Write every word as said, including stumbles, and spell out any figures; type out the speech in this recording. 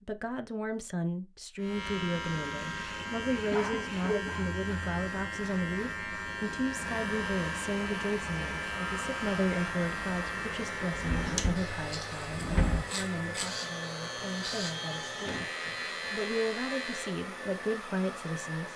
but God's warm sun streamed through the open window. Lovely roses nodded from the wooden flower boxes on the roof, and two sky blue birds sang rejoicingly as the sick mother implored God's purchased blessings on her pious daughter, learning the possibility of playing fair by the school. But we will rather proceed, like good quiet citizens,